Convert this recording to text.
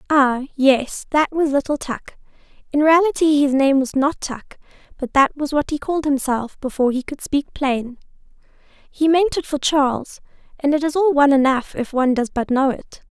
Ah, yes, that was little Tuck. In reality his name was not Tuck, but that was what he called himself before he could speak plain. He meant it for Charles, and it is all well enough if one does but know it.